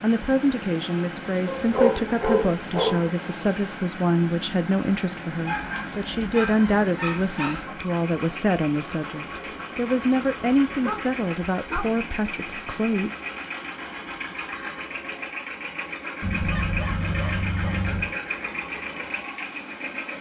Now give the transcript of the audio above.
On the present occasion Miss Grey simply took up her book to show that the subject was one which had no interest for her, but she did undoubtedly listen to all that was said on the subject. There was never anything settled about poor Patrick's clothes.